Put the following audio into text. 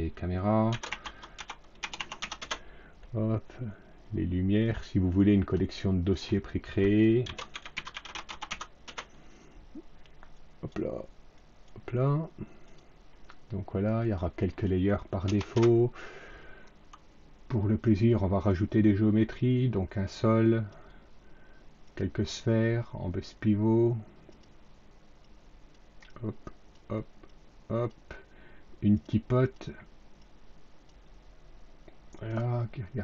caméras. Hop, les lumières, si vous voulez une collection de dossiers pré-créés. Hop là, hop là. Donc voilà, il y aura quelques layers par défaut. Pour le plaisir, on va rajouter des géométries, donc un sol, quelques sphères en base pivot. Hop, hop, hop. Une tipote. Voilà,